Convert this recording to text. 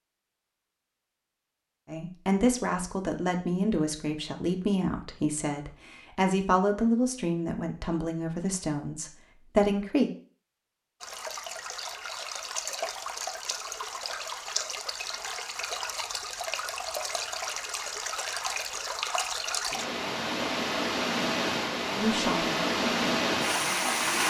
"And this rascal that led me into a scrape shall lead me out," he said, as he followed the little stream that went tumbling over the stones, that increased shallow.